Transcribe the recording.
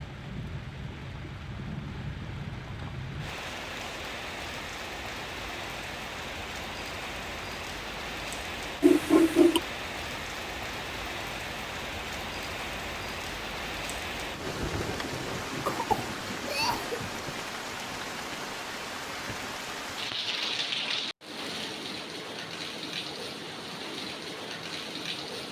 (no speech)